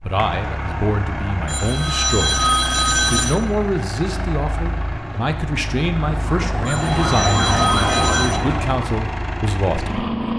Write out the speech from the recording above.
But I, that was born to be my own destroyer, could no more resist the offer than I could restrain my first rambling design, for his good counsel was lost upon me.